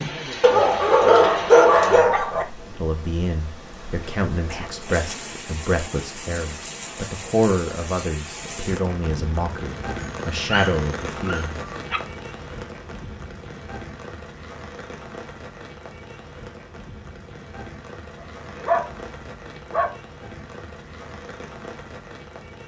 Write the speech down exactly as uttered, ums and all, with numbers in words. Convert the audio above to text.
of the inn, their countenance expressed a breathless terror, but the horror of others appeared only as a mockery, a shadow of the fear.